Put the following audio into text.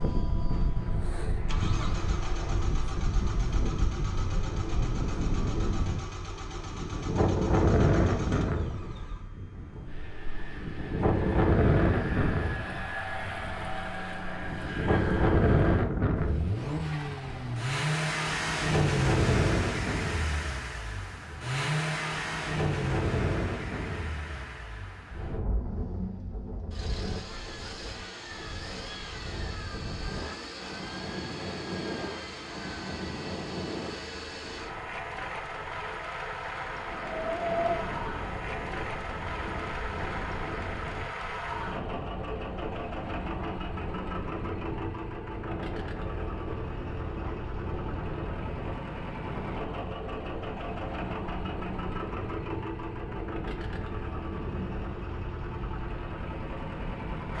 (no speech)